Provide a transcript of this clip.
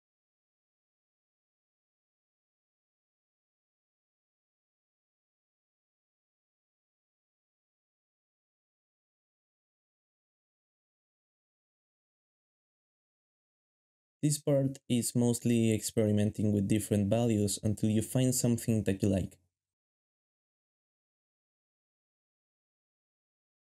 This part is mostly experimenting with different values until you find something that you like.